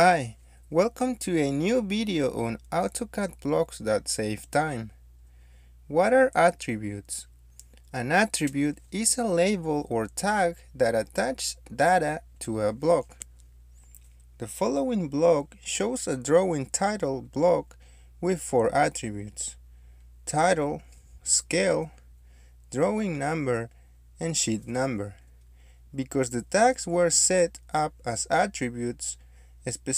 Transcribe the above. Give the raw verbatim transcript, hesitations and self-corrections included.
Hi, welcome to a new video on AutoCAD blocks that save time. What are attributes? An attribute is a label or tag that attaches data to a block. The following block shows a drawing title block with four attributes: title, scale, drawing number, and sheet number. Because the tags were set up as attributes, specific